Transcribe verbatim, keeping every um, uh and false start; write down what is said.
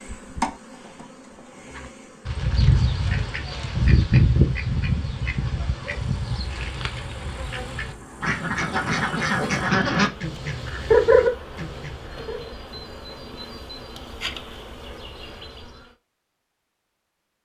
(no speech)